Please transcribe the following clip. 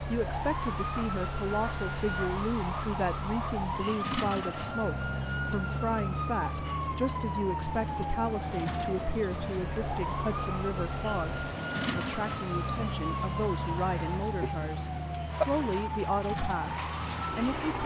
You expected to see her colossal figure loom through that reeking blue cloud of smoke from frying fat, just as you expect the Palisades to appear through a drifting Hudson River fog, attracting the attention of those who ride in motor cars. Slowly, the auto passed, and if you